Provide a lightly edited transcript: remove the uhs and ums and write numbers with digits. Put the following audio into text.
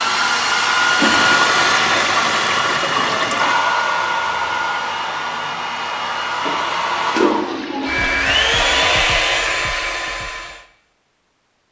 (no speech)